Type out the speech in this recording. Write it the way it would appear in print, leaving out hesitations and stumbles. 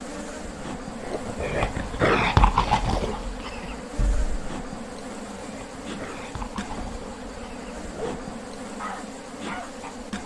(no speech)